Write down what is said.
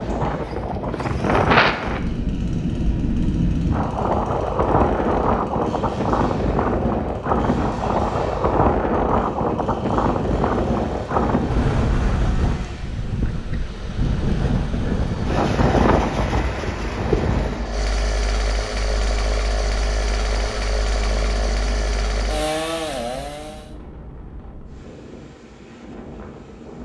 (no speech)